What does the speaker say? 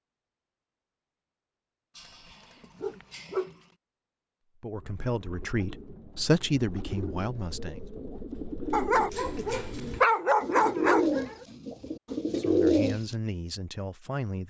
but were compelled to retreat. Such either became wild mustangs, on their hands and knees until finally